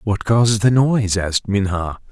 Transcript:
"What causes the noise?" asked Minha.